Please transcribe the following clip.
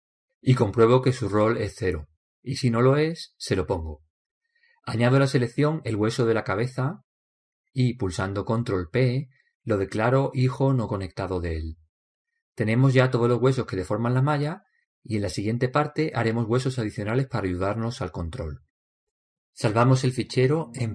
y compruebo que su rol es 0, y si no lo es, se lo pongo. Añado a la selección el hueso de la cabeza y, pulsando Control P, lo declaro hijo no conectado de él. Tenemos ya todos los huesos que deforman la malla y en la siguiente parte haremos huesos adicionales para ayudarnos al control. Salvamos el fichero en